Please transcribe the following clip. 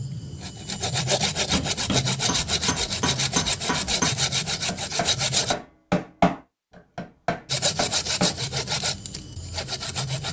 (no speech)